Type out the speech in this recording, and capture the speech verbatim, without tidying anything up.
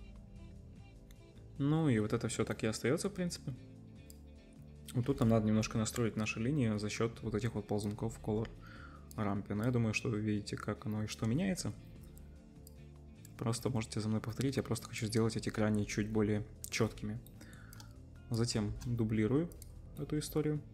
Ну и вот это все так и остается, в принципе. Вот тут нам надо немножко настроить наши линии за счет вот этих вот ползунков в Color рампе. Но я думаю, что вы видите, как оно и что меняется. Просто можете за мной повторить. Я просто хочу сделать эти крайне чуть более четкими. Затем дублирую эту историю.